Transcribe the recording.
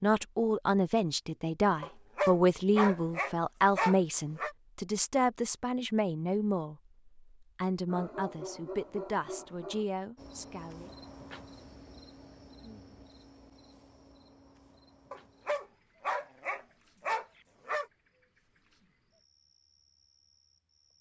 Not all unavenged did they die, for with Lean Wolf fell Alf Mason to disturb the Spanish Main no more. And among others who bit the dust were Geo, Scowry.